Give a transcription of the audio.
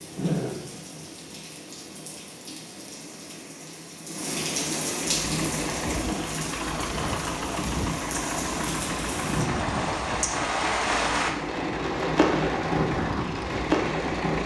(no speech)